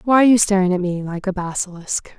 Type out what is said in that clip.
Why are you staring at me like a basilisk?